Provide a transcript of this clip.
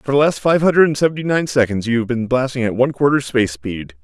For the last 579 seconds, you've been blasting at 1/4 space speed.